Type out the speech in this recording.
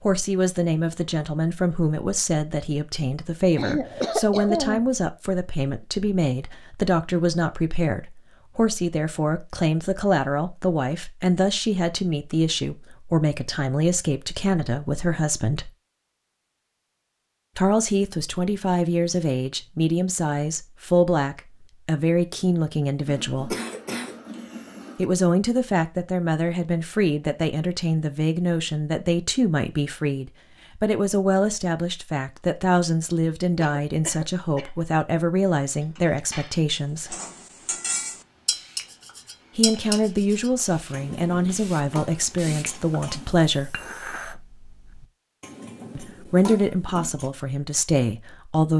Horsey was the name of the gentleman from whom it was said that he obtained the favor, so when the time was up for the payment to be made, the doctor was not prepared. Horsey, therefore, claimed the collateral, the wife, and thus she had to meet the issue, or make a timely escape to Canada with her husband. Charles Heath was 25 years of age, medium size, full black, a very keen-looking individual. It was owing to the fact that their mother had been freed that they entertained the vague notion that they too might be freed, but it was a well-established fact that thousands lived and died in such a hope without ever realizing their expectations. He encountered the usual suffering and on his arrival experienced the wonted pleasure, rendered it impossible for him to stay, although